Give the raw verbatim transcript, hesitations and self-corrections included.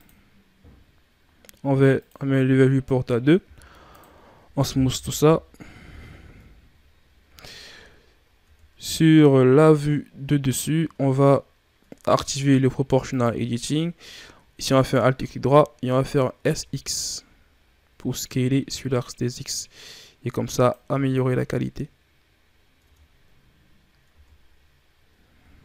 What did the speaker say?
On va on met le level report à deux. On smooth tout ça. Sur la vue de dessus, on va activer le proportional editing. Ici, on va faire Alt et clic droit et on va faire S X pour scaler sur l'axe des X. Et comme ça, améliorer la qualité.